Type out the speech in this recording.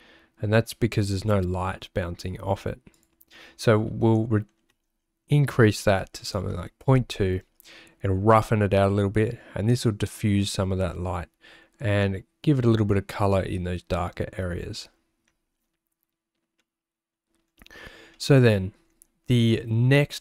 And that's because there's no light bouncing off it. So we'll increase that to something like 0.2. It'll roughen it out a little bit, and this will diffuse some of that light and give it a little bit of color in those darker areas. So then the next